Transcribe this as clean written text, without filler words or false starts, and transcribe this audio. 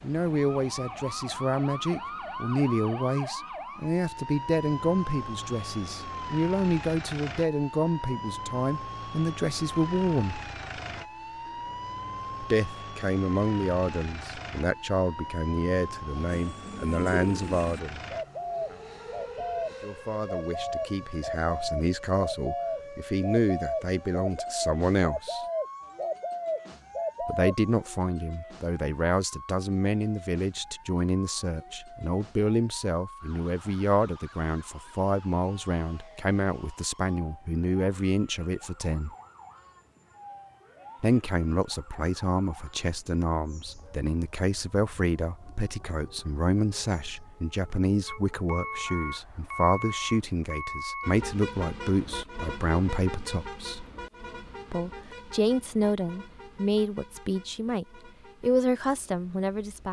You know we always had dresses for our magic, or nearly always, and they have to be dead and gone people's dresses, and you'll only go to the dead and gone people's time when the dresses were worn. Death came among the Ardens, and that child became the heir to the name and the lands of Arden. Your father wished to keep his house and his castle if he knew that they belonged to someone else. But they did not find him, though they roused 12 men in the village to join in the search, and old Bill himself, who knew every yard of the ground for 5 miles round, came out with the spaniel, who knew every inch of it for 10. Then came lots of plate armour for chest and arms, then in the case of Elfrida, petticoats and Roman sash, and Japanese wickerwork shoes, and father's shooting gaiters, made to look like boots by brown paper tops. Jane Snowdon made what speed she might. It was her custom, whenever dispatched